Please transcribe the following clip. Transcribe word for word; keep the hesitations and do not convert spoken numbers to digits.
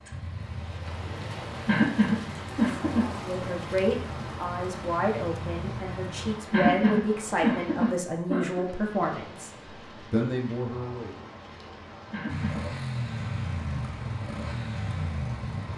With her great eyes wide open and her cheeks red with the excitement of this unusual performance. Then they bore her away.